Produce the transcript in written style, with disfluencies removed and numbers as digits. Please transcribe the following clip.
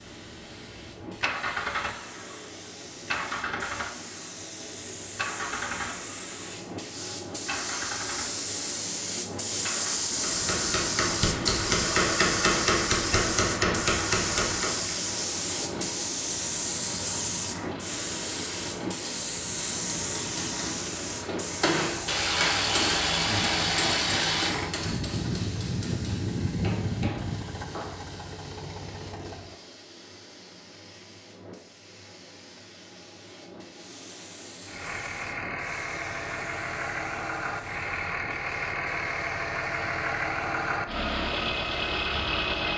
(no speech)